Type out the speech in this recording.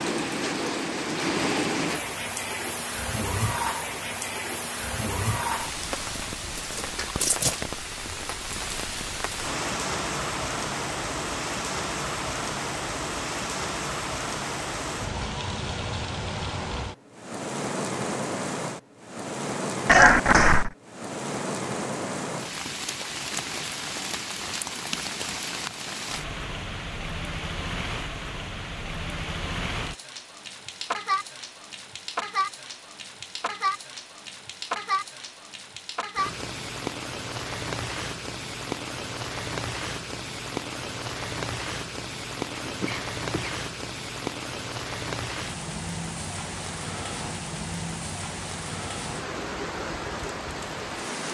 (no speech)